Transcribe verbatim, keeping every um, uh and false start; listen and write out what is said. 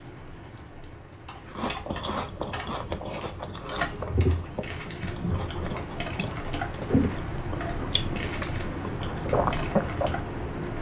(no speech)